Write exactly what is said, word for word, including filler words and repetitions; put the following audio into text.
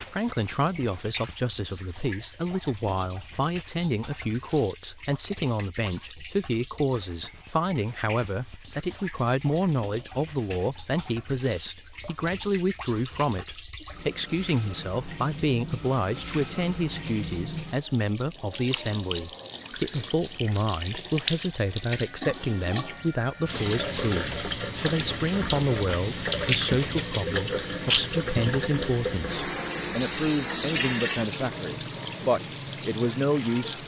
Franklin tried the office of Justice of the Peace a little while by attending a few courts and sitting on the bench to hear causes, finding, however, that it required more knowledge of the law than he possessed. He gradually withdrew from it, excusing himself by being obliged to attend his duties as member of the Assembly. Yet the thoughtful mind will hesitate about accepting them without the fullest proof, for they spring upon the world a social problem of stupendous importance. And it proved anything but satisfactory. But it was no use